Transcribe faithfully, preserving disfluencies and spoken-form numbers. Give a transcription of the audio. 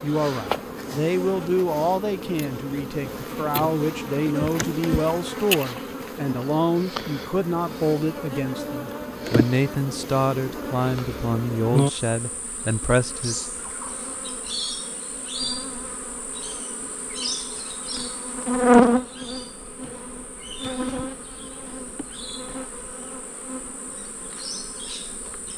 You are right. They will do all they can to retake the corral, which they know to be well stored, and alone you could not hold it against them. When Nathan Stoddard climbed upon the old shed and pressed his